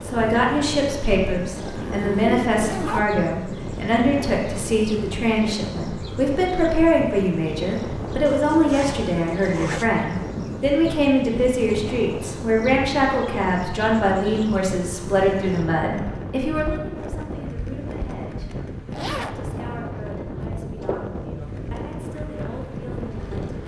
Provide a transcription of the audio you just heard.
So I got his ship's papers and the manifest of cargo and undertook to see to the transshipment. We've been preparing for you, Major, but it was only yesterday I heard of your friend. Then we came into busier streets, where ramshackle cabs drawn by lean horses spluttered through the mud. If you were looking for something at the root of the hedge, to scour for the highest speed automobile, I had still the old feeling of